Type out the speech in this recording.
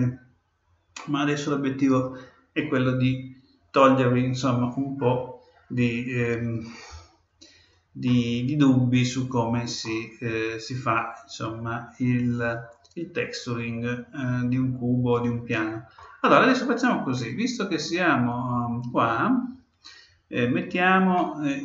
ma adesso l'obiettivo è quello di togliervi insomma un po' di dubbi su come si fa insomma il texturing di un cubo o di un piano. Allora adesso facciamo così, visto che siamo qua, mettiamo